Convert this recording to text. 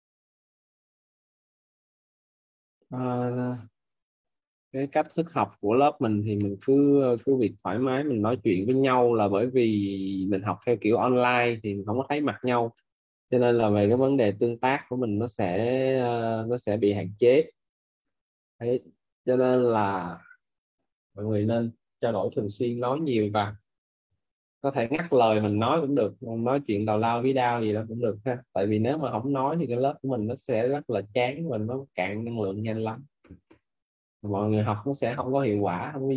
Cái cách thức học của lớp mình thì mình cứ việc thoải mái mình nói chuyện với nhau, là bởi vì mình học theo kiểu online thì mình không có thấy mặt nhau, cho nên là về cái vấn đề tương tác của mình nó sẽ bị hạn chế. Đấy, cho nên là mọi người nên trao đổi thường xuyên, nói nhiều, và có thể ngắt lời mình nói cũng được, nói chuyện tào lao bí đao gì đó cũng được ha. Tại vì nếu mà không nói thì cái lớp của mình nó sẽ rất là chán và nó cạn năng lượng nhanh lắm, mọi người học nó sẽ không có hiệu quả, không có